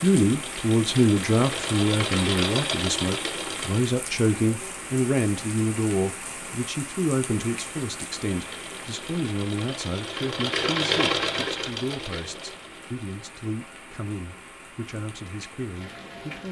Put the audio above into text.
Mooney, towards whom the draught from the open door wafted the smoke, rose up choking and ran to the inner door, which he threw open to its fullest extent, disclosing on the outside a curtain of 3 slits fixed to the doorposts, obedience to the "come in," which answered his query.